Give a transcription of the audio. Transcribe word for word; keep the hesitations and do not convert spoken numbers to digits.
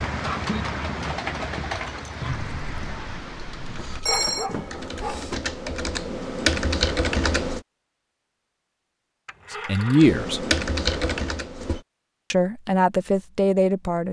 And years. And at the fifth day they departed.